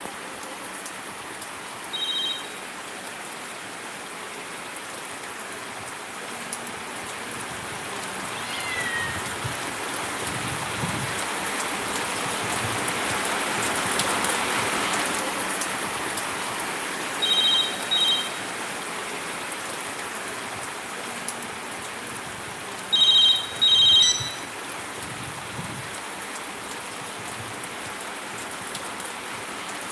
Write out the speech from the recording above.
(no speech)